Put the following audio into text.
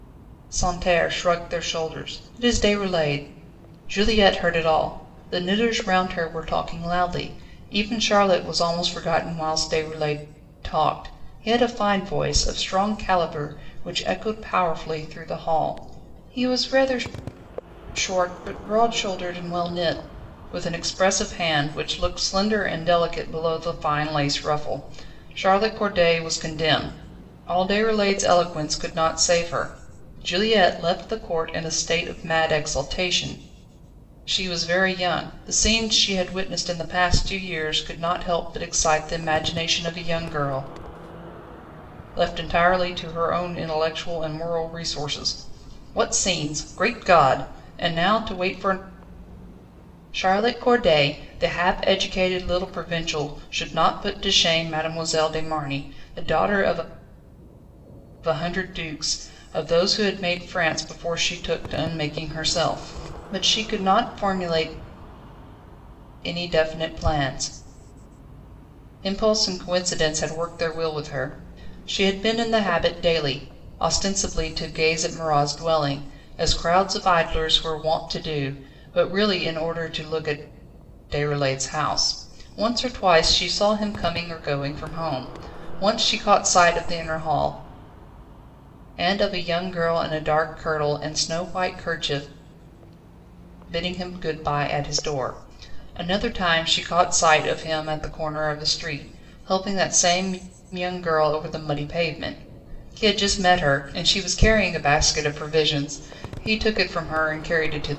Santerre shrugged their shoulders. "It is Déroulède." Juliette heard it all. The knitters round her were talking loudly. Even Charlotte was almost forgotten whilst Déroulède talked. He had a fine voice, of strong calibre, which echoed powerfully through the hall. He was rather short, but broad shouldered and well knit, with an expressive hand, which looked slender and delicate below the fine lace ruffle. Charlotte Corday was condemned. All Déroulède's eloquence could not save her. Juliette left the court in a state of mad exultation. She was very young. The scenes she had witnessed in the past 2 years could not help but excite the imagination of a young girl, left entirely to her own intellectual and moral resources. What scenes! Great God! And now to wait for Charlotte Corday, the half-educated little provincial, should not put to shame Mademoiselle de Marny, the daughter of 100 dukes, of those who had made France before she took to unmaking herself. But she could not formulate any definite plans. Impulse and coincidence had worked their will with her. She had been in the habit daily, ostensibly to gaze at Marat's dwelling, as crowds of idlers were wont to do, but really in order to look at Déroulède's house. Once or twice she saw him coming or going from home. Once she caught sight of the inner hall, and of a young girl in a dark kirtle and snow-white kerchief bidding him good-bye at his door. Another time she caught sight of him at the corner of the street, helping that same young girl over the muddy pavement. He had just met her, and she was carrying a basket of provisions. He took it from her and carried it to